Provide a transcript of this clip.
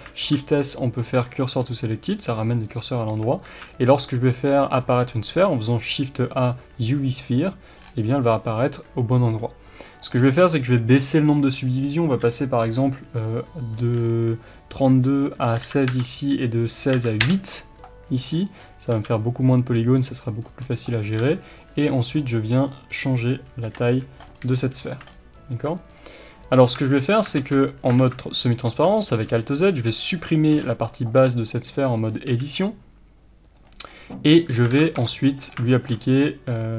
Shift S, on peut faire Cursor to Selected, ça ramène le curseur à l'endroit. Et lorsque je vais faire apparaître une sphère, en faisant Shift A UV Sphere, eh bien elle va apparaître au bon endroit. Ce que je vais faire, c'est que je vais baisser le nombre de subdivisions. On va passer par exemple de 32 à 16 ici et de 16 à 8 ici. Ça va me faire beaucoup moins de polygones, ça sera beaucoup plus facile à gérer. Et ensuite, je viens changer la taille de cette sphère. D'accord ? Alors, ce que je vais faire, c'est que en mode semi-transparence, avec Alt Z, je vais supprimer la partie basse de cette sphère en mode édition. Et je vais ensuite lui appliquer